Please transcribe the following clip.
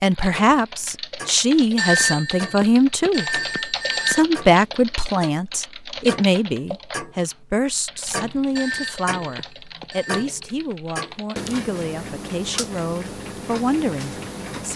And perhaps she has something for him too. Some backward plant, it may be, has burst suddenly into flower. At least he will walk more eagerly up Acacia Road for wondering.